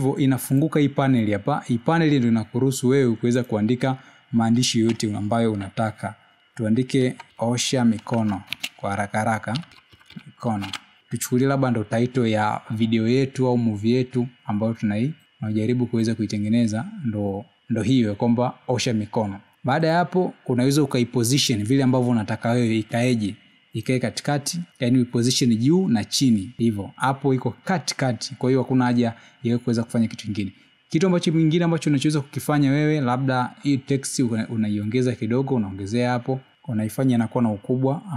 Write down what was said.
Inafunguka hii panel hapa. Hii panel ndio inakuruhusu wewe kuweza kuandika maandishi yote ambayo unataka. Tuandike osha mikono kwa haraka mikono. Tuchukulie labda ndo title ya video yetu au movie yetu ambayo tunajaribu kuweza kuitengeneza, ndo hiyo kwamba osha mikono. Baada ya hapo unaweza ukaiposition vile ambavyo unataka wewe ikaeje. Ikae katikati, yani position juu na chini hivyo. Hapo iko katikati. Kwa hiyo hakuna haja ya kuweza kufanya kitu kingine. Kitu ambacho kingine ambacho unachoweza kukifanya wewe, labda hii text unaiongeza kidogo, unaongezea hapo, unaifanya inakuwa na ukubwa